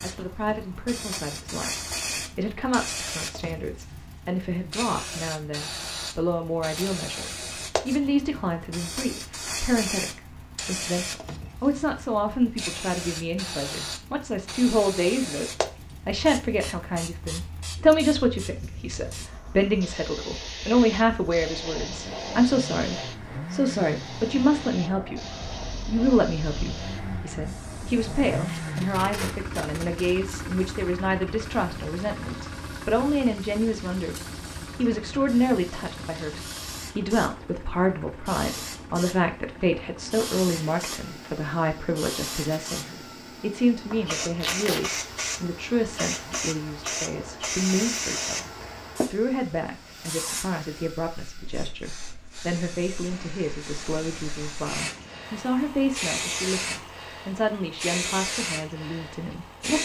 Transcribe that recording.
As for the private and personal side of his life, it had come up to current standards, and if it had dropped now and then below a more ideal measure, even these declines had been brief, parenthetic, incidental. Oh, it's not so often that people try to give me any pleasure, much less 2 whole days of it. I shan't forget how kind you've been. Tell me just what you think, he said, bending his head a little, and only half aware of his words. I'm so sorry, but you must let me help you. You will let me help you, he said. He was pale, and her eyes were fixed on him in a gaze in which there was neither distrust nor resentment, but only an ingenuous wonder. He was extraordinarily touched by her. He dwelt, with pardonable pride, on the fact that fate had so early marked him for the high privilege of possessing her. It seemed to me that they had really, in the truest sense of the ill-used phrase, been made for each other. Threw her head back, as if surprised at the abruptness of the gesture. Then her face leaned to his with a slow drooping smile. He saw her face melt as she listened, and suddenly she unclasped her hands and leaned to him.